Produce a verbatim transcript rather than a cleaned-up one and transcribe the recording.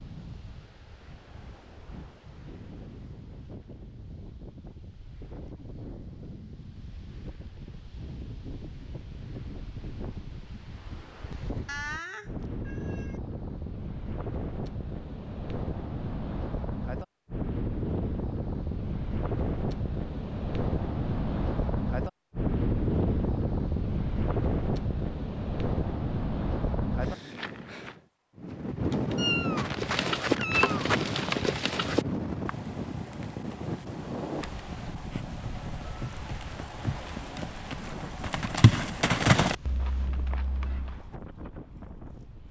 Mhm. I thought I thought I thought